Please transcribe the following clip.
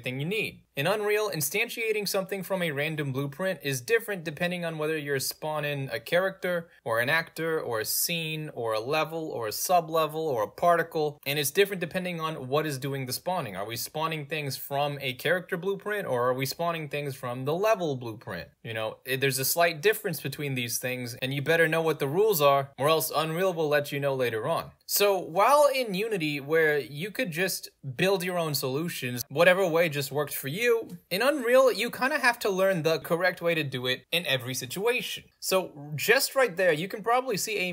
thing you need. In Unreal, instantiating something from a random blueprint is different depending on whether you're spawning a character, or an actor, or a scene, or a level, or a sub-level, or a particle, and it's different depending on what is doing the spawning. Are we spawning things from a character blueprint, or are we spawning things from the level blueprint? You know, there's a slight difference between these things, and you better know what the rules are, or else Unreal will let you know later on. So while in Unity, where you could just build your own solutions, whatever way just worked for you, in Unreal, you kind of have to learn the correct way to do it in every situation. So just right there, you can probably see a